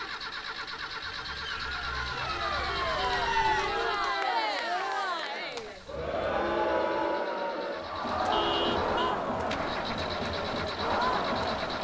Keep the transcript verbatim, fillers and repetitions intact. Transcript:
(no speech)